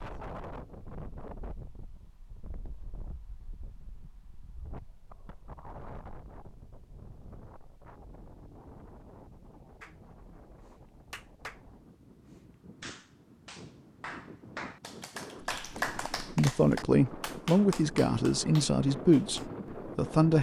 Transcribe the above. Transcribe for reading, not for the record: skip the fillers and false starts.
Methodically, along with his garters inside his boots, the Thunder